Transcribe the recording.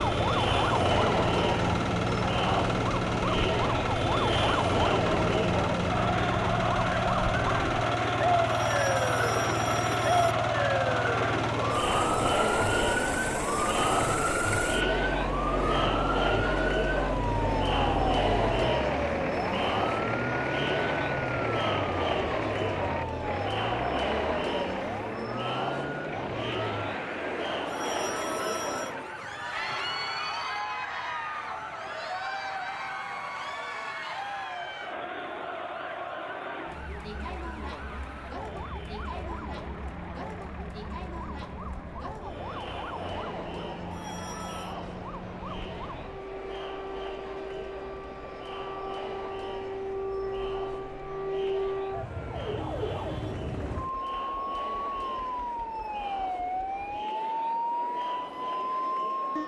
(no speech)